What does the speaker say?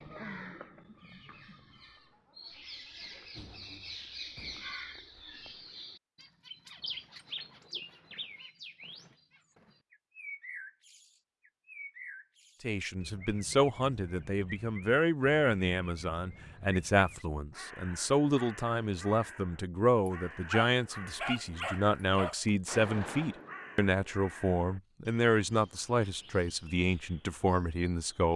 Cetaceans have been so hunted that they have become very rare in the Amazon and its affluents, and so little time is left them to grow that the giants of the species do not now exceed 7 feet. Their natural form, and there is not the slightest trace of the ancient deformity in the skull.